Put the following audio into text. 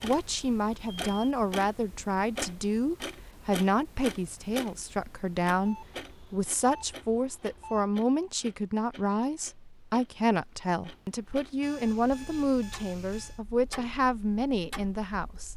What she might have done, or rather tried to do, had not Peggy's tail struck her down with such force that for a moment she could not rise, I cannot tell. And to put you in one of the mood chambers, of which I have many in the house,